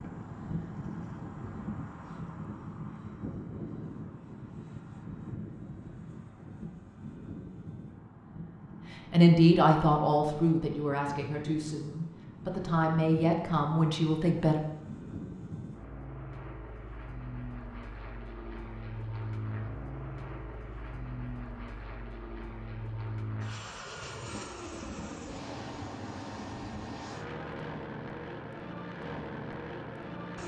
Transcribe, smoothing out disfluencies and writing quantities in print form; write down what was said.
And indeed, I thought all through that you were asking her too soon, but the time may yet come when she will think better.